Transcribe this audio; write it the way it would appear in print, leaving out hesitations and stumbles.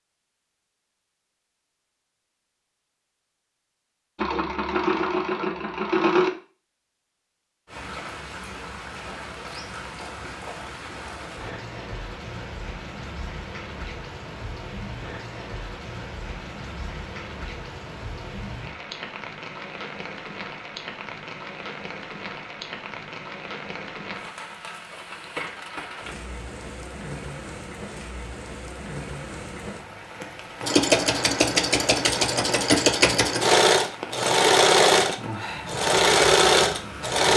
(no speech)